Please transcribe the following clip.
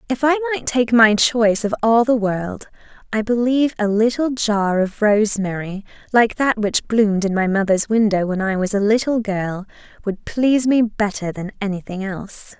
If I might take my choice of all the world, I believe a little jar of rosemary, like that which bloomed in my mother's window when I was a little girl, would please me better than anything else.